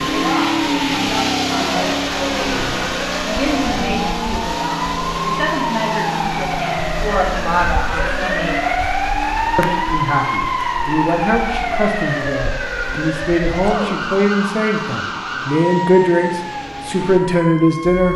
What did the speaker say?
Perfectly happy. And he went out, she customed to that. When he stayed at home, she played and sang for him. Made him good drinks, superintended his dinner,